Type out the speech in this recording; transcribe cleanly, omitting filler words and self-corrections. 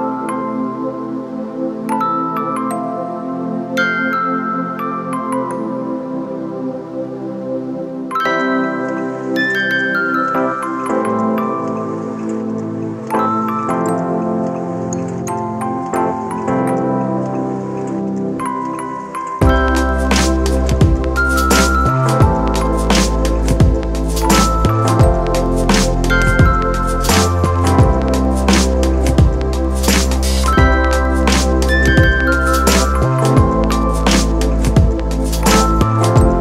(no speech)